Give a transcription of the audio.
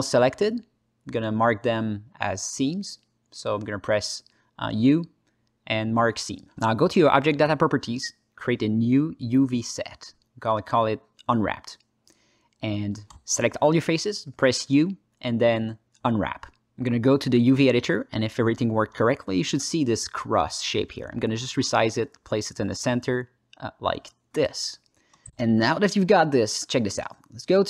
selected. I'm going to mark them as seams. So I'm going to press U and mark seam. Now go to your object data properties, create a new UV set. Call it unwrapped. And select all your faces, press U, and then unwrap. I'm going to go to the UV editor, and if everything worked correctly, you should see this cross shape here. I'm going to just resize it, place it in the center like this. And now that you've got this, check this out. Let's go